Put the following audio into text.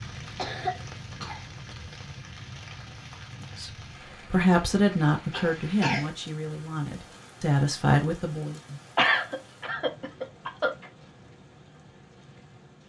Perhaps it had not occurred to him what she really wanted, satisfied with the boy.